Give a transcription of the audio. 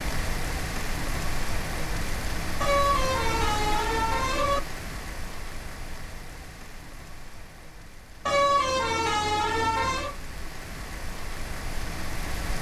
(no speech)